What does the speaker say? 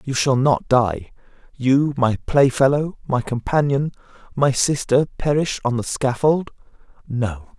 You shall not die. You, my playfellow, my companion, my sister, perish on the scaffold? No,